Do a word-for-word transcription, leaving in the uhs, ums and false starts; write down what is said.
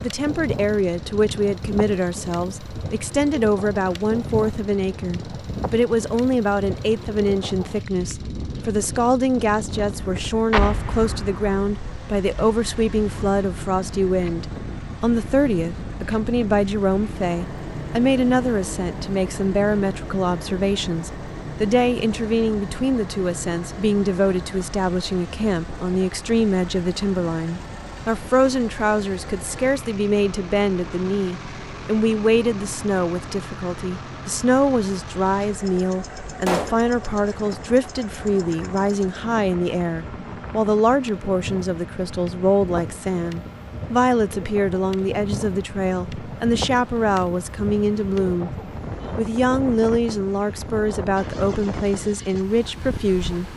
The tempered area to which we had committed ourselves extended over about one-fourth of an acre, but it was only about an eighth of an inch in thickness, for the scalding gas jets were shorn off close to the ground by the oversweeping flood of frosty wind. On the thirtieth, accompanied by Jerome Fay, I made another ascent to make some barometrical observations, the day intervening between the two ascents being devoted to establishing a camp on the extreme edge of the timberline. Our frozen trousers could scarcely be made to bend at the knee, and we waded the snow with difficulty. The snow was as dry as meal, and the finer particles drifted freely, rising high in the air, while the larger portions of the crystals rolled like sand. Violets appeared along the edges of the trail, and the chaparral was coming into bloom, with young lilies and larkspurs about the open places in rich profusion.